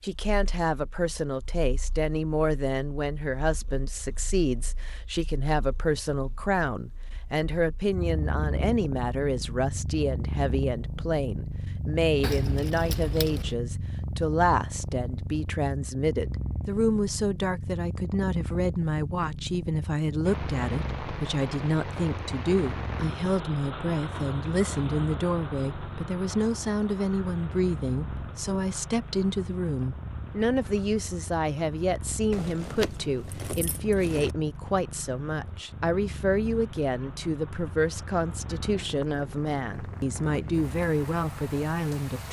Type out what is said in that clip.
She can't have a personal taste any more than when her husband succeeds, she can have a personal crown, and her opinion on any matter is rusty and heavy and plain, made in the night of ages to last and be transmitted. The room was so dark that I could not have read my watch even if I had looked at it, which I did not think to do. I held my breath and listened in the doorway, but there was no sound of anyone breathing, so I stepped into the room. None of the uses I have yet seen him put to infuriate me quite so much. I refer you again to the perverse constitution of man. These might do very well for the island of